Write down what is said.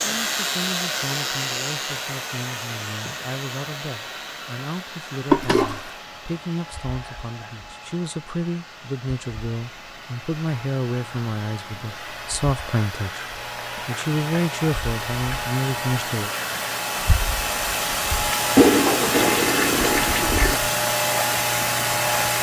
As soon as the sun upon the oyster felt names in the moon, I was out of bed, and out with little Emily, picking up stones upon the beach. She was a pretty, good-natured girl, and put my hair away from my eyes with a soft, kind touch. But she was very cheerful when I nearly finished her work.